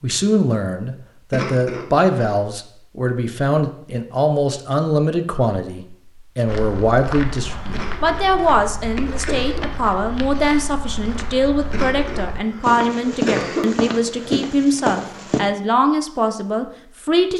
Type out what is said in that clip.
We soon learned that the bivalves were to be found in almost unlimited quantity and were widely distributed. But there was in the state a power more than sufficient to deal with Protector and Parliament together, and he was to keep himself as long as possible free to